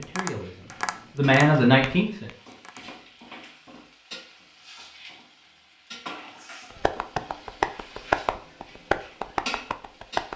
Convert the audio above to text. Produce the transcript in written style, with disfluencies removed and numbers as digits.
materialism, the man of the 19th century.